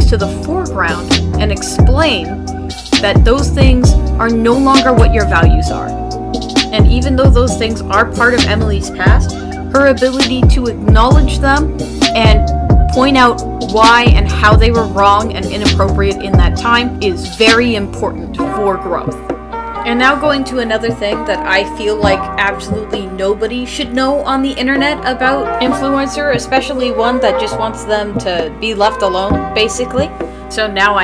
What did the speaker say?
to the foreground and explain that those things are no longer what your values are. And even though those things are part of Emily's past, her ability to acknowledge them and point out why and how they were wrong and inappropriate in that time is very important for growth. And now going to another thing that I feel like absolutely nobody should know on the internet about influencer, especially one that just wants them to be left alone, basically. So now